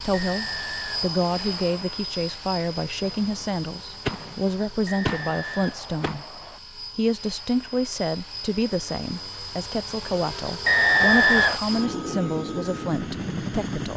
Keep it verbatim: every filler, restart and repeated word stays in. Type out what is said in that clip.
Tohil, the god who gave the Quiches fire by shaking his sandals, was represented by a flint stone. He is distinctly said to be the same as Quetzalcoatl, one of whose commonest symbols was a flint, Tecpatl.